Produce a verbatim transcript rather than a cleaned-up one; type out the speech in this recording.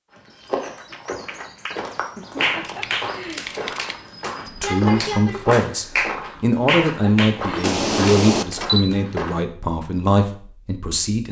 too complex. In order that I might be able clearly to discriminate the right path in life and proceed